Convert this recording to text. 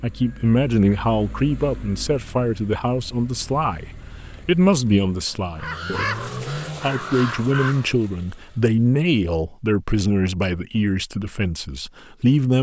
I keep imagining how I'll creep up and set fire to the house on the sly. It must be on the sly. Outraged women and children, they nail their prisoners by the ears to the fences, leave them